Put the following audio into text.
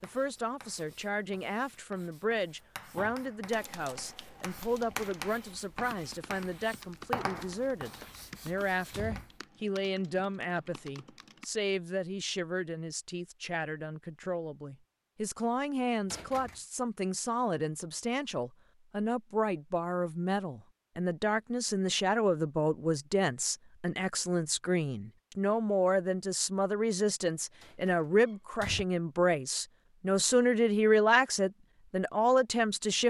The first officer, charging aft from the bridge, rounded the deck house and pulled up with a grunt of surprise to find the deck completely deserted. Thereafter, he lay in dumb apathy, save that he shivered and his teeth chattered uncontrollably. His clawing hands clutched something solid and substantial, an upright bar of metal, and the darkness in the shadow of the boat was dense, an excellent screen. No more than to smother resistance in a rib-crushing embrace. No sooner did he relax it than all attempts to shift